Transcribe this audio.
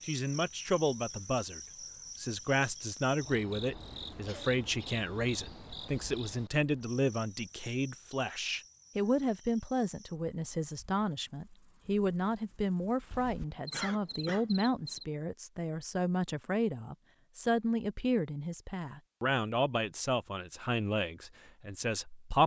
She's in much trouble about the buzzard. Says Grass does not agree with it, is afraid she can't raise it, thinks it was intended to live on decayed flesh. It would have been pleasant to witness his astonishment. He would not have been more frightened had some of the old mountain spirits they are so much afraid of suddenly appeared in his path. Round all by itself on its hind legs, and says, "Pop